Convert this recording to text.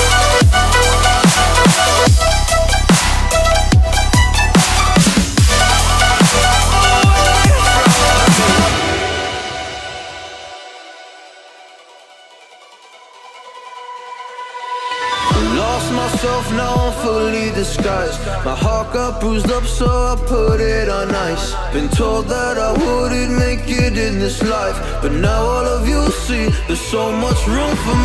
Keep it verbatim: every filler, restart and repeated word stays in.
Lost myself, now I'm fully disguised. My heart got bruised up, so I put it on ice. Been told that I wouldn't make it in this life, but now all of you see there's so much room for me.